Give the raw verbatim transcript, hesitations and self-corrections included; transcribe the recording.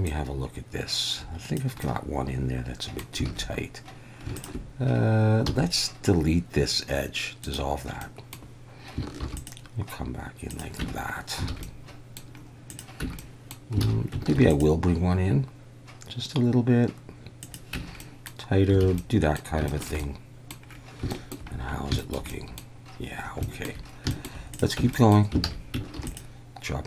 Let me have a look at this. I think I've got one in there that's a bit too tight. Uh, let's delete this edge, dissolve that. We'll come back in like that. Maybe I will bring one in just a little bit tighter, do that kind of a thing. And how is it looking? Yeah, okay. Let's keep going. Drop